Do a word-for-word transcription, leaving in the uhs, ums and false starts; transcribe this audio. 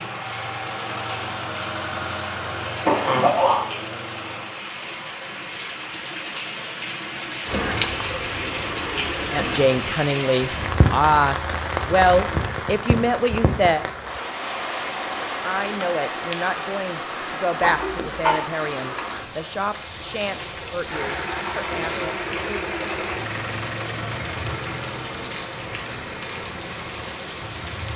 Yep, Jane cunningly. Ah, well, if you meant what you said, I know it. You're not going to go back to the sanitarium. The shop shan't hurt you. Hurt Natalie.